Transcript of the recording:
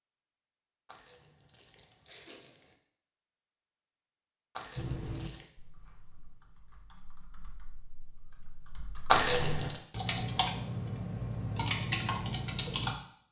(no speech)